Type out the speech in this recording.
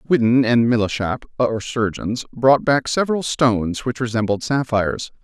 Whiddon and Milleshap, or surgeons, brought back several stones which resembled sapphires.